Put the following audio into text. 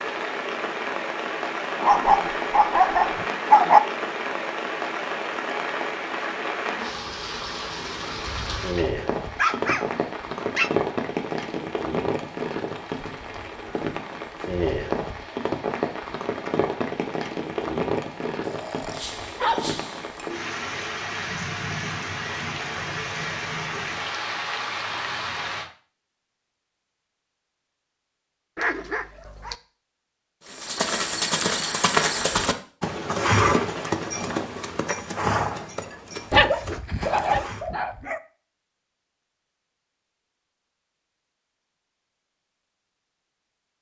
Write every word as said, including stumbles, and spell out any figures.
(no speech)